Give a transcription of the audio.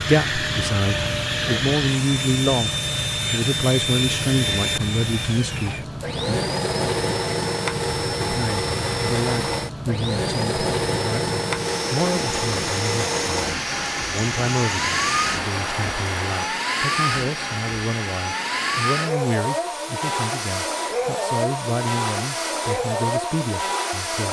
gap, he sighed, was more than usually long. It was a place where any stranger might come readily to mischief. One time over, began tapping her lap. Take my horse and I will run away. And when I am weary, we shall come again. But so, riding along, both may go the speedier.